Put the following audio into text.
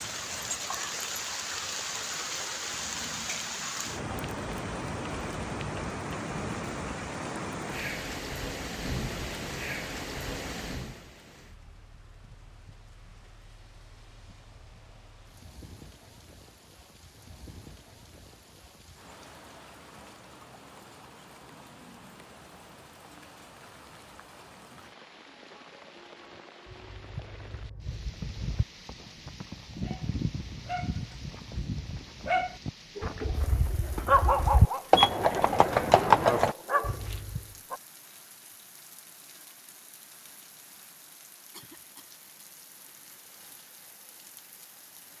(no speech)